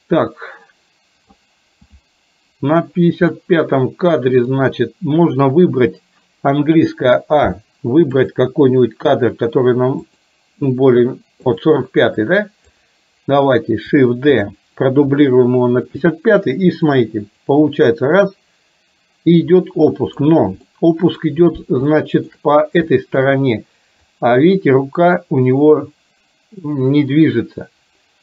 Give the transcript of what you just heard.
Так, на 55-м кадре, значит, можно выбрать английское А, выбрать какой-нибудь кадр, который нам более, вот 45-й, да? Давайте Shift-D, продублируем его на 55-й и смотрите, получается раз, и идет опуск, но опуск идет, значит, по этой стороне, а видите, рука у него не движется.